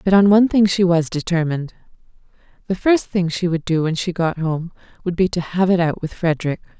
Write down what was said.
But on one thing she was determined. The first thing she would do when she got home would be to have it out with Frederick.